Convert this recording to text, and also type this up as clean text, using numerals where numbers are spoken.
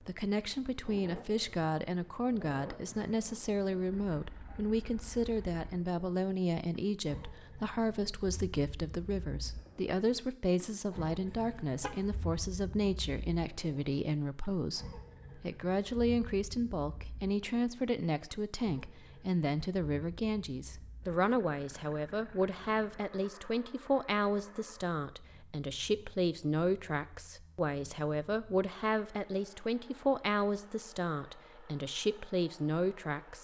The connection between a fish god and a corn god is not necessarily remote when we consider that in Babylonia and Egypt the harvest was the gift of the rivers. The others were phases of light and darkness and the forces of nature in activity and repose. It gradually increased in bulk, and he transferred it next to a tank and then to the river Ganges. The runaways, however, would have at least 24 hours to start, and a ship leaves no tracks.